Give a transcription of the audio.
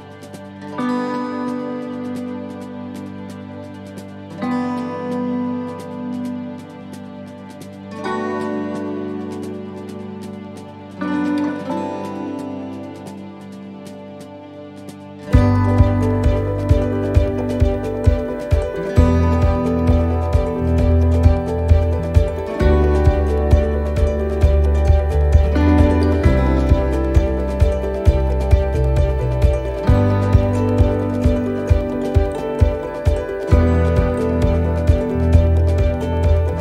(no speech)